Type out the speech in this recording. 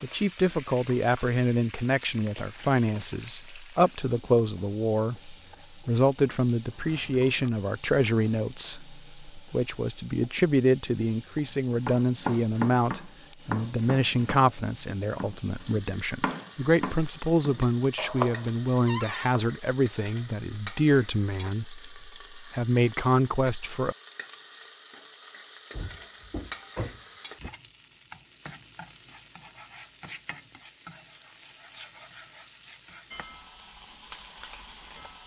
The chief difficulty apprehended in connection with our finances, up to the close of the war, resulted from the depreciation of our Treasury notes, which was to be attributed to the increasing redundancy and amount and the diminishing confidence in their ultimate redemption. The great principles upon which we have been willing to hazard everything that is dear to man have made conquest for